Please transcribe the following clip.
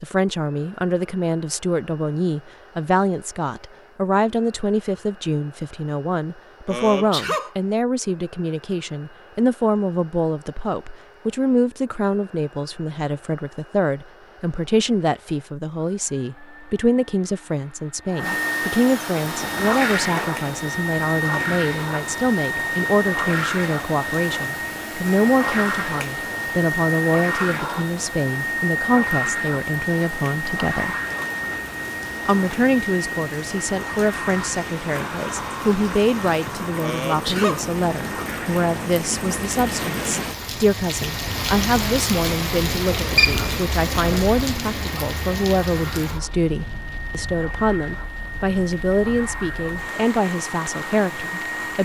The French army, under the command of Stuart d'Aubigny, a valiant Scot, arrived on the 25th of June, 1501, before Rome, and there received a communication in the form of a bull of the Pope, which removed the crown of Naples from the head of Frederick III and partitioned that fief of the Holy See between the kings of France and Spain. The King of France, whatever sacrifices he might already have made and might still make in order to ensure their cooperation, could no more count upon it than upon the loyalty of the King of Spain in the conquest they were entering upon together. On returning to his quarters, he sent for a French secretary place, whom he bade write to the Lord of La Palice a letter, whereof this was the substance. Dear cousin, I have this morning been to look at the fleet, which I find more than practicable for whoever would do his duty, bestowed upon them, by his ability in speaking, and by his facile character,